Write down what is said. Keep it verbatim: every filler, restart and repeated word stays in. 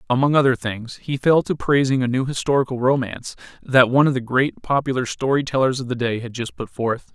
Among other things, he fell to praising a new historical romance that one of the great popular storytellers of the day had just put forth.